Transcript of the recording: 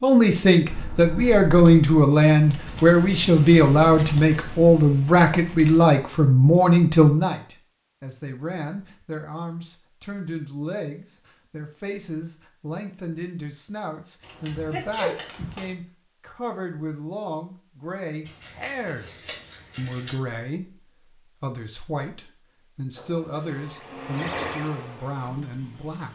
Only think that we are going to a land where we shall be allowed to make all the racket we like from morning till night." As they ran, their arms turned into legs, their faces lengthened into snouts, and their backs became covered with long gray hairs. Some were gray, others white, and still others a mixture of brown and black.